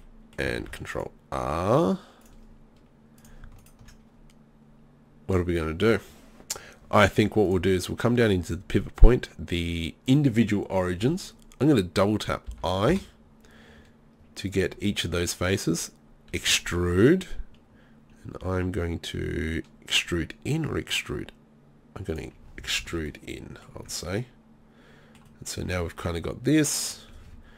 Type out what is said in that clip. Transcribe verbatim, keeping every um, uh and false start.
and Control R. What are we going to do? I think what we'll do is we'll come down into the pivot point, the individual origins. I'm going to double tap I to get each of those faces, extrude, and I'm going to extrude in or extrude? I'm going to extrude in, I'll say. And so now we've kind of got this.